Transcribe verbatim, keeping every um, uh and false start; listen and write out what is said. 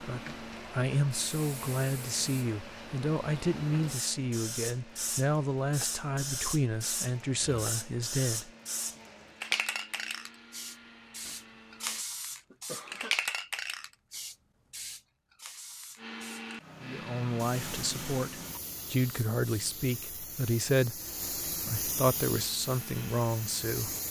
But I am so glad to see you, and oh, I didn't mean to see you again. Now the last tie between us and Drusilla is dead. Your own life to support. Jude could hardly speak, but he said, I thought there was something wrong, Sue.